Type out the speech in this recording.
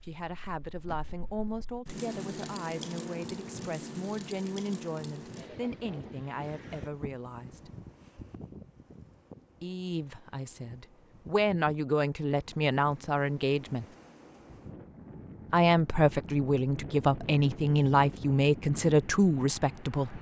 She had a habit of laughing almost altogether with her eyes in a way that expressed more genuine enjoyment than anything I have ever realized. "Eve," I said, "when are you going to let me announce our engagement? I am perfectly willing to give up anything in life you may consider too respectable.